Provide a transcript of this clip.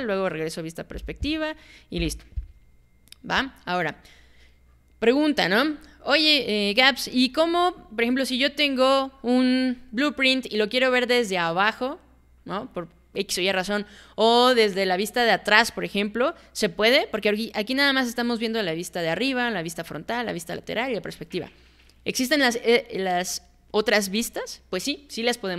luego regreso a vista perspectiva y listo. ¿Va? Ahora, pregunta, ¿no? Oye, Gaps, ¿y cómo, por ejemplo, si yo tengo un blueprint y lo quiero ver desde abajo, ¿no? Por X o Y razón, o desde la vista de atrás, por ejemplo, ¿se puede? Porque aquí nada más estamos viendo la vista de arriba, la vista frontal, la vista lateral y la perspectiva. ¿Existen las otras vistas? Pues sí las podemos